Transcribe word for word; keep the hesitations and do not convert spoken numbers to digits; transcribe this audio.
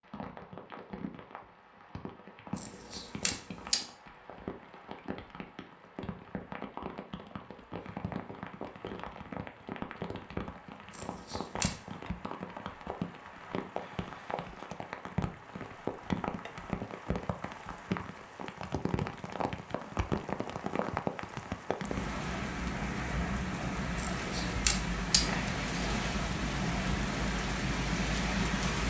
(no speech)